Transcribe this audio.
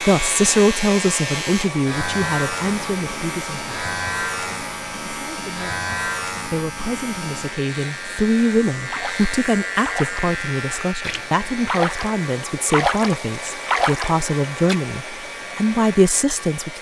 Thus Cicero tells us of an interview which he had at Antium with Brutus and there were present on this occasion 3 women who took an active part in the discussion, that in correspondence with St. Boniface, the Apostle of Germany, and by the assistance which